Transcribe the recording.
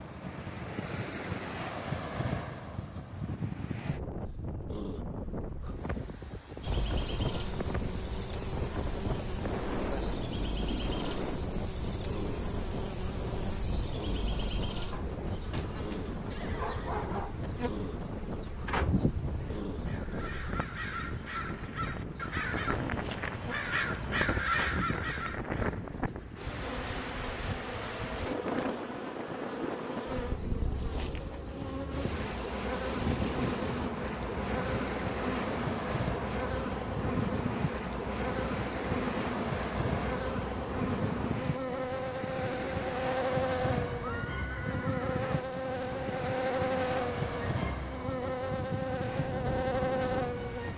(no speech)